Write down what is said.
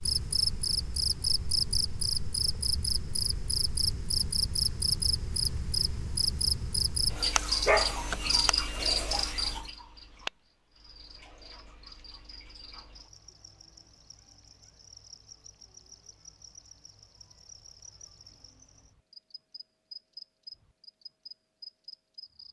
(no speech)